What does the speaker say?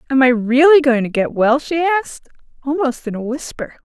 "Am I really going to get well?" she asked, almost in a whisper.